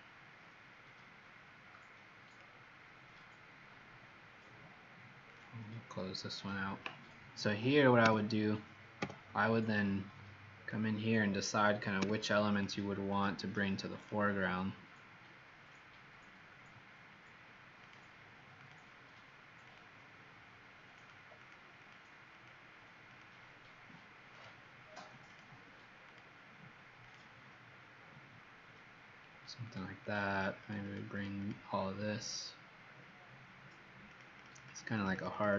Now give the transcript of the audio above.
Close this one out. So here what I would do, I would then come in here and decide kind of which elements you would want to bring to the foreground. Something like that. Maybe we bring all of this. It's kind of like a hard